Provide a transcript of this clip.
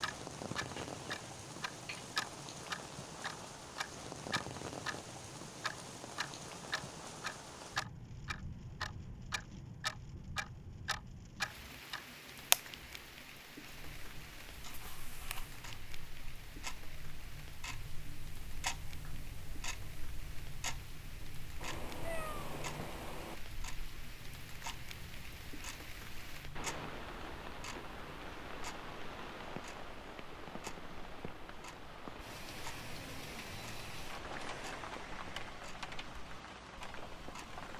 (no speech)